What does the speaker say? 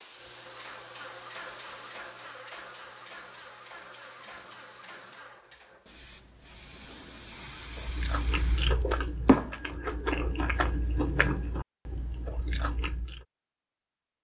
(no speech)